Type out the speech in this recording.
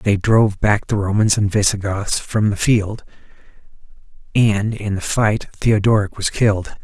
They drove back the Romans and Visigoths from the field, and in the fight Theodoric was killed.